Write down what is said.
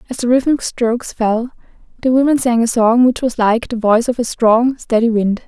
As the rhythmic strokes fell, the woman sang a song which was like the voice of a strong, steady wind.